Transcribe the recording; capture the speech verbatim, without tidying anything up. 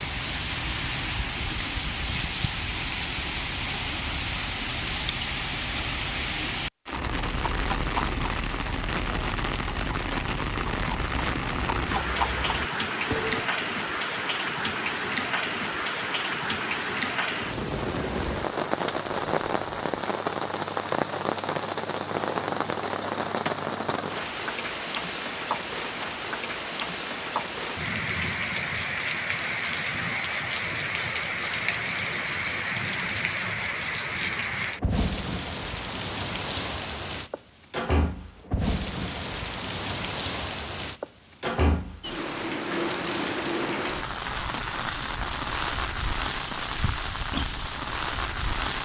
(no speech)